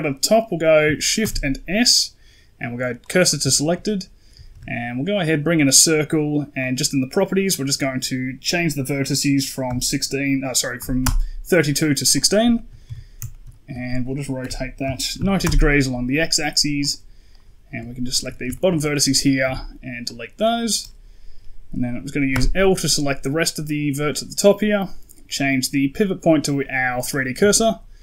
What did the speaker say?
At the top, we'll go Shift and S, and we'll go cursor to selected, and we'll go ahead, bring in a circle, and just in the properties, we're just going to change the vertices from 32 to 16, and we'll just rotate that 90 degrees along the x-axis, and we can just select these bottom vertices here and delete those. And then I'm just going to use L to select the rest of the verts at the top here, change the pivot point to our 3D cursor,